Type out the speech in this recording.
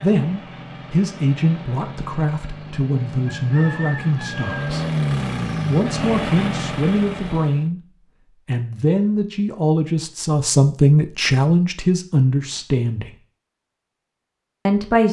Then, his agent brought the craft to one of those nerve-wracking stops. Once more came swimming of the brain, and then the geologist saw something that challenged his understanding. And by